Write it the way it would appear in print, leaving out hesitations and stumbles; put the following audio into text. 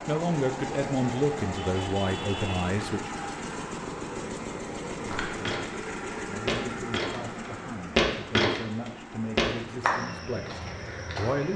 No longer could Edmond look into those wide open eyes which... so much to make his existence blessed. Royally